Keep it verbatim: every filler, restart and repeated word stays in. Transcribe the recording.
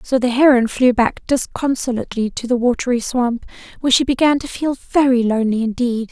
So the heron flew back disconsolately to the watery swamp, where she began to feel very lonely indeed.